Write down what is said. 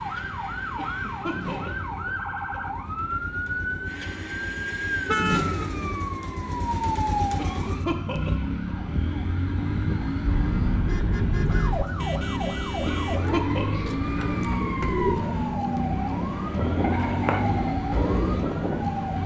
(no speech)